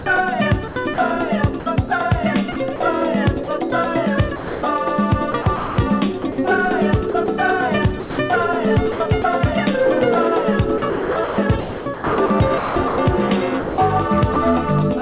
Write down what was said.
(no speech)